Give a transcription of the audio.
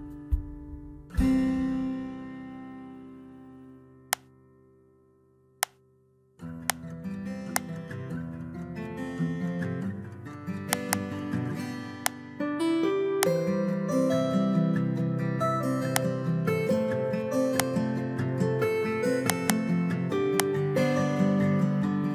(no speech)